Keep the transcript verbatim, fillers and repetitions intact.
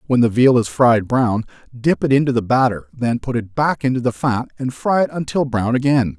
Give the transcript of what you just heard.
When the veal is fried brown, dip it into the batter, then put it back into the fat and fry it until brown again.